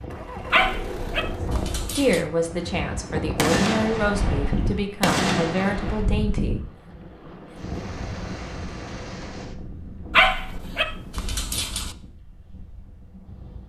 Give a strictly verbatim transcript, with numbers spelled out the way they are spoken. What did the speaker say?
Here was the chance for the ordinary roast beef to become a veritable dainty.